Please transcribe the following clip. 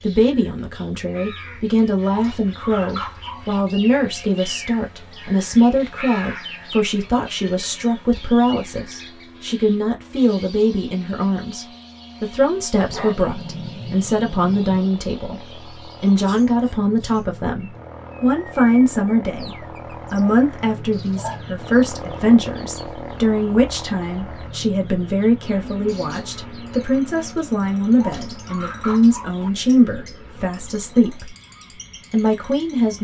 The baby, on the contrary, began to laugh and crow, while the nurse gave a start and a smothered cry, for she thought she was struck with paralysis. She could not feel the baby in her arms. The throne steps were brought and set upon the dining table, and John got upon the top of them. One fine summer day, a month after these her first adventures, during which time she had been very carefully watched, the princess was lying on the bed in the queen's own chamber, fast asleep. And my queen has